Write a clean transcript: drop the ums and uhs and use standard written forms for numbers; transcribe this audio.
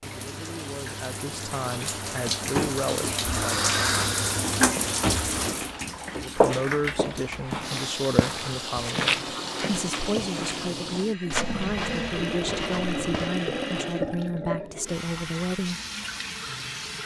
Was at this time as little relished by the promoter of sedition and disorder in the Commonwealth. Mrs. Poyser was quite agreeably surprised that he wished to go and see Dinah and try to bring her back to stay over the wedding.